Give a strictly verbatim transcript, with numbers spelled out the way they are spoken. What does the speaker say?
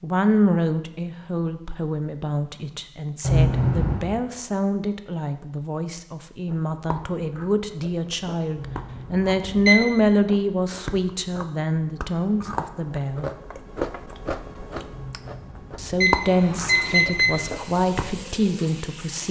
One wrote a whole poem about it and said the bell sounded like the voice of a mother to a good dear child, and that no melody was sweeter than the tones of the bell. So dense that it was quite fatiguing to proceed.